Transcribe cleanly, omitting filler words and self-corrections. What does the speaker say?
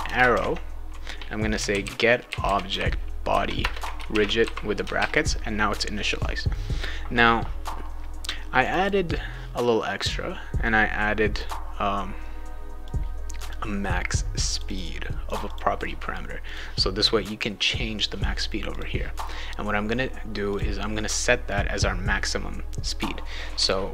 arrow. I'm going to say get object body rigid with the brackets, and now it's initialized. Now I added a little extra, and I added a max speed of a property parameter, so this way you can change the max speed over here. And what I'm gonna do is I'm gonna set that as our maximum speed. So